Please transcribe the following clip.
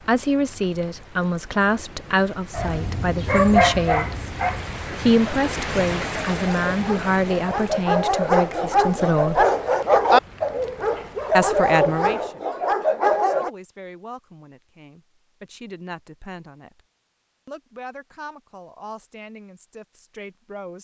As he receded and was clasped out of sight by the filmy shades, he impressed Grace as a man who hardly appertained to her existence at all. As for admiration, it was always very welcome when it came, but she did not depend on it. It looked rather comical, all standing in stiff straight rows,